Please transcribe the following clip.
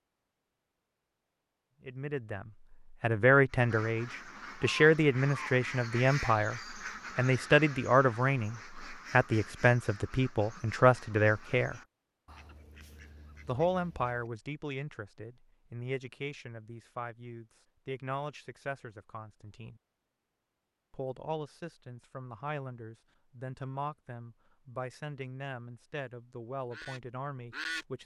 admitted them, at a very tender age, to share the administration of the empire, and they studied the art of reigning, at the expense of the people entrusted to their care. The whole empire was deeply interested in the education of these 5 youths, the acknowledged successors of Constantine. Pulled all assistance from the Highlanders than to mock them by sending them instead of the well-appointed army which